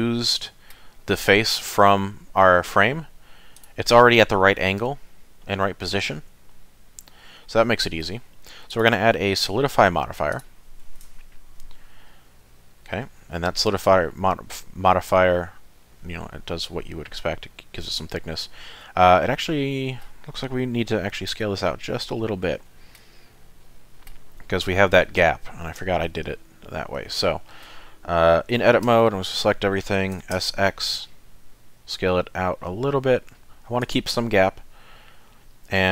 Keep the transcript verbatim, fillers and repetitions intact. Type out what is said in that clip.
used the face from our frame, it's already at the right angle and right position. So that makes it easy. So we're going to add a solidify modifier. Okay, and that solidify mod modifier, you know, it does what you would expect. It gives us some thickness. Uh, it actually looks like we need to actually scale this out just a little bit because we have that gap, and I forgot I did it that way. So uh, in edit mode, I'm going to select everything, S X, scale it out a little bit. I want to keep some gap.